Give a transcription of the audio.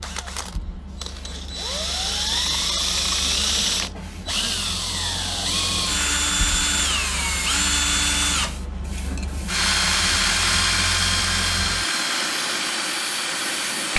(no speech)